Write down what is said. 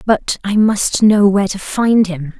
But I must know where to find him.